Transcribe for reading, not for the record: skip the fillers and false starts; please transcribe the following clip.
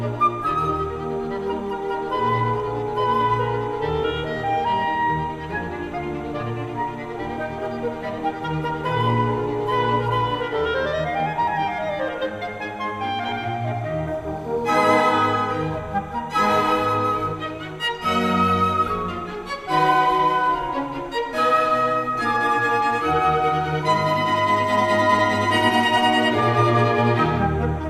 (no speech)